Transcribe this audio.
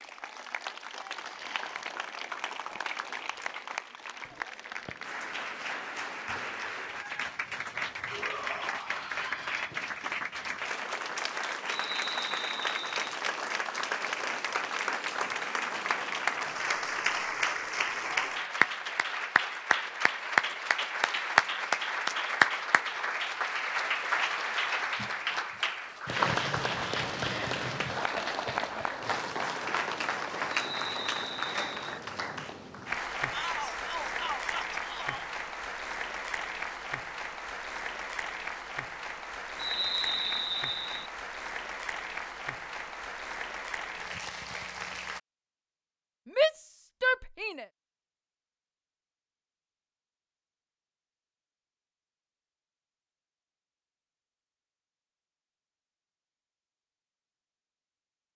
(no speech)